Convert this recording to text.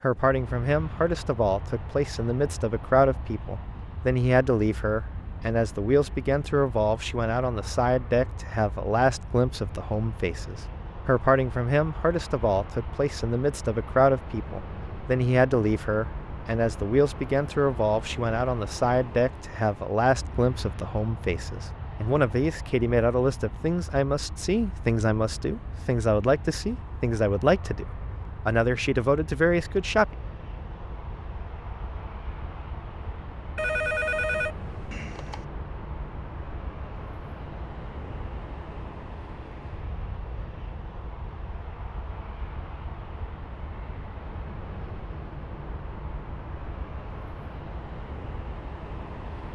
Her parting from him, hardest of all, took place in the midst of a crowd of people. Then he had to leave her, and as the wheels began to revolve, she went out on the side deck to have a last glimpse of the home faces. Her parting from him, hardest of all, took place in the midst of a crowd of people. Then he had to leave her, and as the wheels began to revolve, she went out on the side deck to have a last glimpse of the home faces. In one of these, Katie made out a list of things I must see, things I must do, things I would like to see, things I would like to do. Another she devoted to various good shopping.